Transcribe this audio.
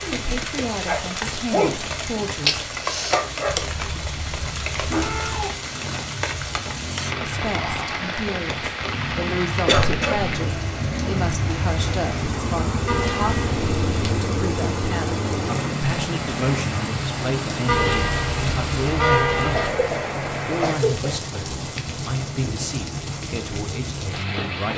APR을 선택해 호흡을 Disgust and furious. In the results are tragic, they must be hushed up and sparked with top to prevent panic. A passionate devotion on the display for Angelique. After all I have learned, all I have risked for her, I have been deceived. Here toward educating me in the right